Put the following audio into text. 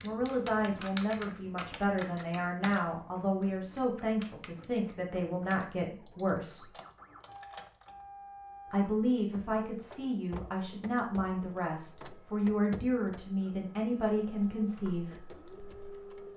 Marilla's eyes will never be much better than they are now, although we are so thankful to think that they will not get worse. I believe if I could see you I should not mind the rest, for you are dearer to me than anybody can conceive.